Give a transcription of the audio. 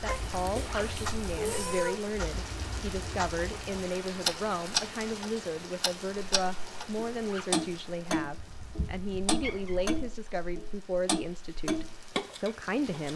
That tall, harsh-looking man is very learned. He discovered, in the neighborhood of Rome, a kind of lizard with a vertebra more than lizards usually have, and he immediately laid his discovery before the Institute. So kind to him.